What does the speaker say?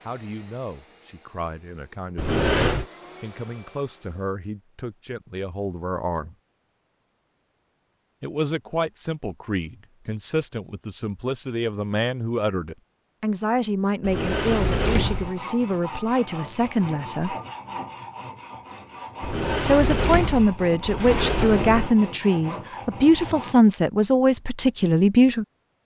"How do you know?" she cried in a kind of whisper, and coming close to her, he took gently a hold of her arm. It was a quite simple creed, consistent with the simplicity of the man who uttered it. Anxiety might make her ill before she could receive a reply to a second letter. There was a point on the bridge at which, through a gap in the trees, a beautiful sunset was always particularly beautiful.